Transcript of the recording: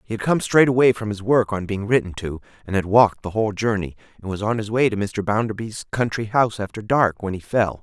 He had come straight away from his work on being written to, and had walked the whole journey, and was on his way to Mr. Bounderby's country house after dark when he fell.